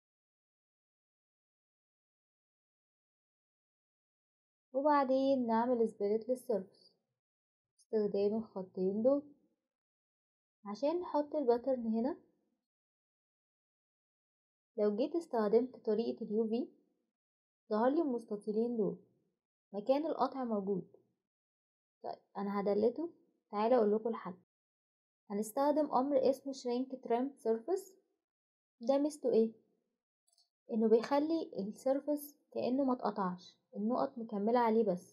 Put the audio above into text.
وبعدين نعمل سبلت للسيرفس باستخدام الخطين دول عشان نحط الباترن هنا. لو جيت استخدمت طريقة اليو في ظهرلي المستطيلين دول مكان القطع موجود. طيب انا هدلته. تعالى اقول لكم الحل. هنستخدم امر اسمه shrink trim surface. ده ميزته ايه؟ انه بيخلي السيرفس كأنه ما اتقطعش، النقط مكملة عليه بس.